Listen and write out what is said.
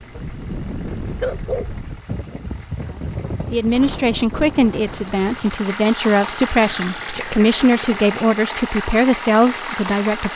The administration quickened its advance into the venture of suppression. Commissioners who gave orders to prepare the cells, the direct